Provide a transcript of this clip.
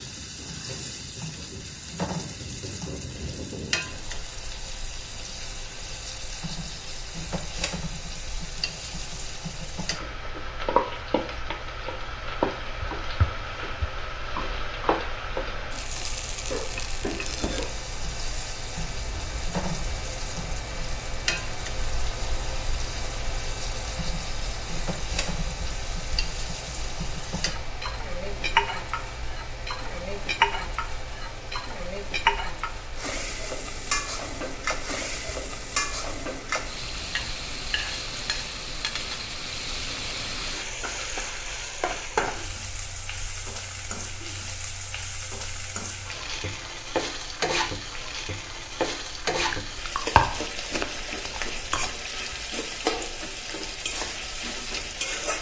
(no speech)